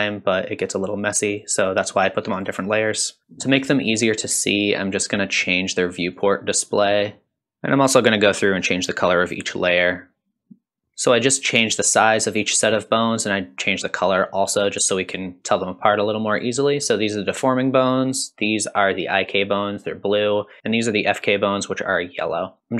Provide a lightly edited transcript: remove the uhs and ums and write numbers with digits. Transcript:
but it gets a little messy, so that's why I put them on different layers. To make them easier to see, I'm just going to change their viewport display, and I'm also going to go through and change the color of each layer. So I just changed the size of each set of bones, and I changed the color also just so we can tell them apart a little more easily. So these are the deforming bones, these are the IK bones, they're blue, and these are the FK bones, which are yellow. I'm